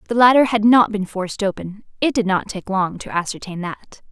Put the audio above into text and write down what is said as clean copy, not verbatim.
The ladder had not been forced open. It did not take long to ascertain that.